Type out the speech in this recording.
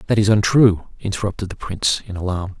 "That is untrue," interrupted the prince in alarm.